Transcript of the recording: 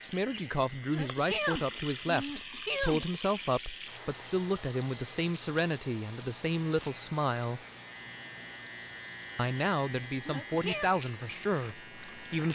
Smerdyakov drew his right foot up to his left, pulled himself up, but still looked at him with the same serenity and the same little smile. By now there'd be some 40,000 for sure. Even